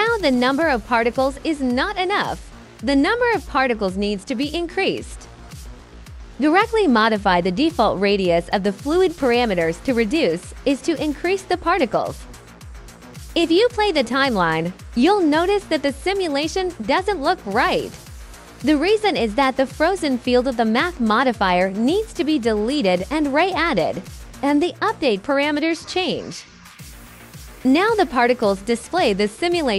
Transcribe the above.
Now the number of particles is not enough. The number of particles needs to be increased. Directly modify the default radius of the fluid parameters to reduce is to increase the particles. If you play the timeline, you'll notice that the simulation doesn't look right. The reason is that the frozen field of the math modifier needs to be deleted and re-added, and the update parameters change. Now the particles display the simulation